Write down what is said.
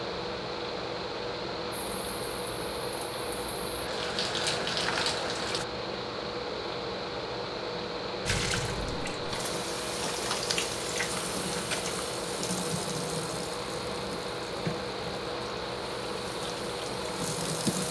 (no speech)